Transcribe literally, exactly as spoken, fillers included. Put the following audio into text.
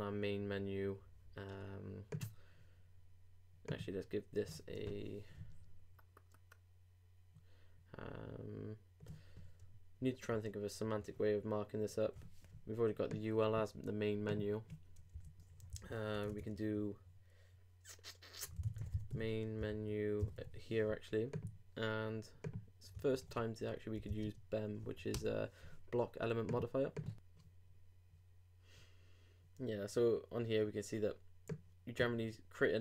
our main menu. Um, actually, let's give this a um, need to try and think of a semantic way of marking this up. We've already got the U L as the main menu. Uh, we can do main menu here actually, and it's the first time to actually we could use B E M, which is a block element modifier. Yeah, so on here we can see that you generally create a